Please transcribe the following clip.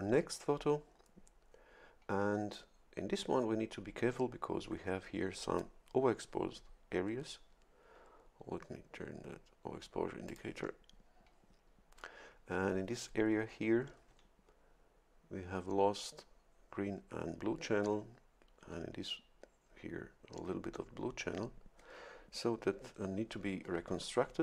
next photo. And in this one we need to be careful because we have here some overexposed areas. Let me turn that overexposure indicator. And in this area here we have lost green and blue channel, and in this here a little bit of blue channel, so that need to be reconstructed.